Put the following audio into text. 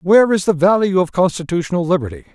Where is the value of constitutional liberty?